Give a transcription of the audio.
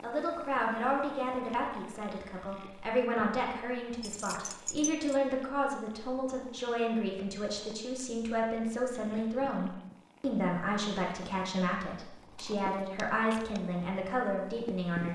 A little crowd had already gathered about the excited couple, everyone on deck hurrying to the spot, eager to learn the cause of the tumult of joy and grief into which the two seemed to have been so suddenly thrown. Seeing them, I should like to catch him at it, she added, her eyes kindling and the color deepening on her